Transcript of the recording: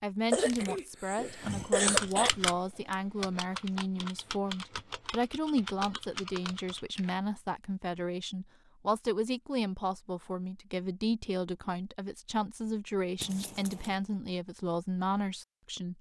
I've mentioned in what spirit and according to what laws the Anglo-American Union was formed, but I could only glance at the dangers which menaced that confederation, whilst it was equally impossible for me to give a detailed account of its chances of duration independently of its laws and manners.